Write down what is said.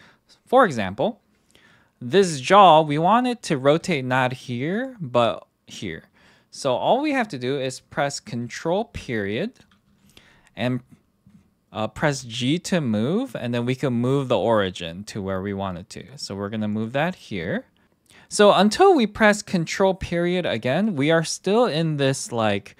For example, this jaw, we want it to rotate not here, but here. So all we have to do is press Control period and press G to move, and then we can move the origin to where we want it to. So we're going to move that here. So until we press Control period again, we are still in this like